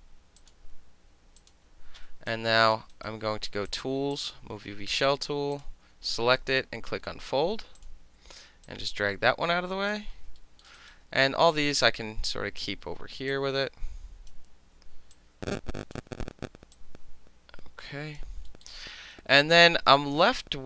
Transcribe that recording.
And now I'm going to go Tools, Move UV Shell Tool, select it, and click Unfold. And just drag that one out of the way. And all these I can sort of keep over here with it. Okay. And then I'm left